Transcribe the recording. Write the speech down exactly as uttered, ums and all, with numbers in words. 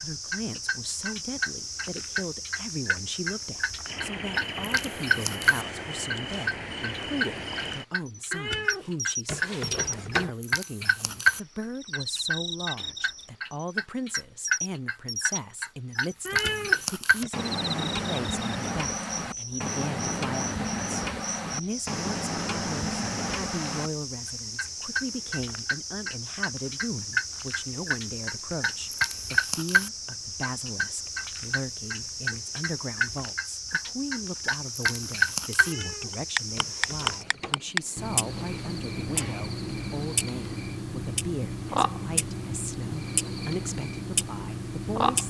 Her plants were so deadly that it killed everyone she looked at, so that all the people in the palace were soon dead, including her own son, whom she slew by merely looking at him. The bird was so large that all the princes and the princess in the midst of him could easily find a place on his back, and he began to fly upwards. And this once prosperous and happy royal residence quickly became an uninhabited ruin, which no one dared approach, for fear of the basilisk lurking in its underground vaults. The queen looked out of the window to see what direction they would fly, when she saw right under the window an old man with a beard as white as snow. Unexpected reply, the boy